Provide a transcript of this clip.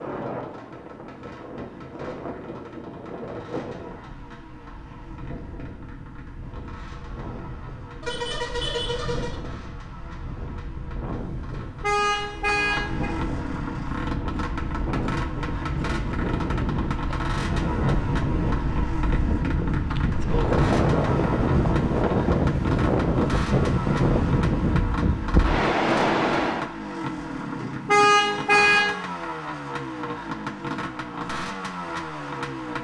(no speech)